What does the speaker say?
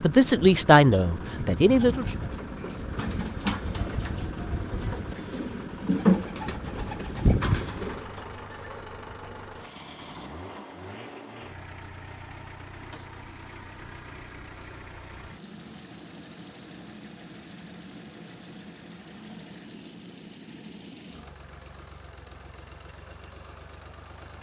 But this at least I know, that any little...